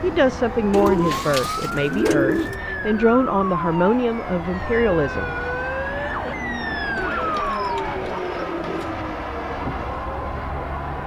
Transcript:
He does something more in his verse, it may be urged, than drone on the harmonium of imperialism.